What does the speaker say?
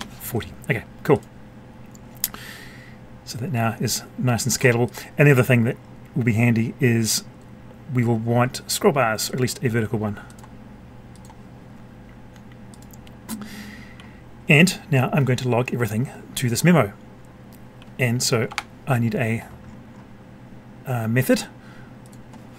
40. Okay, cool. So that now is nice and scalable. And the other thing that will be handy is we will want scroll bars, or at least a vertical one. And now I'm going to log everything to this memo. And so I need a method